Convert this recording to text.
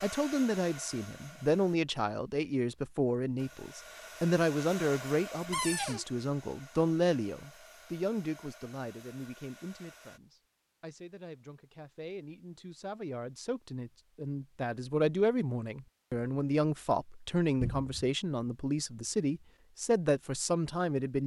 I told them that I had seen him, then only a child, 8 years before in Naples, and that I was under great obligations to his uncle, Don Lelio. The young Duke was delighted, and we became intimate friends. I say that I have drunk a café and eaten 2 Savoyards soaked in it, and that is what I do every morning. And when the young fop, turning the conversation on the police of the city, said that for some time it had been